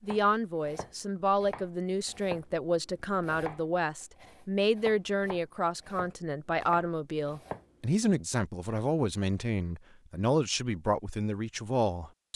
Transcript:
The envoys, symbolic of the new strength that was to come out of the West, made their journey across continent by automobile. And he's an example of what I've always maintained, that knowledge should be brought within the reach of all.